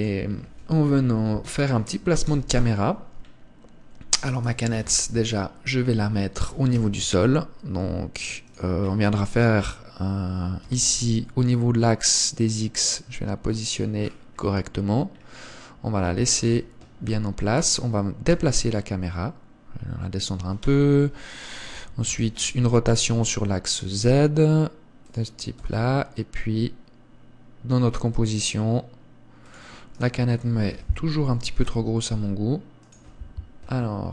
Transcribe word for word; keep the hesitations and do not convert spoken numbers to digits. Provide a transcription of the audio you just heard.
Et en venant faire un petit placement de caméra, alors ma canette, déjà, je vais la mettre au niveau du sol. Donc, euh, on viendra faire euh, ici, au niveau de l'axe des X, je vais la positionner correctement. On va la laisser bien en place. On va déplacer la caméra. On va la descendre un peu. Ensuite, une rotation sur l'axe Z, de ce type-là. Et puis, dans notre composition, la canette m'est toujours un petit peu trop grosse à mon goût. Alors,